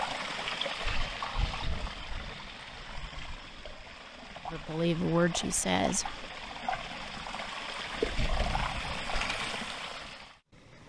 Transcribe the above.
I don't believe a word she says.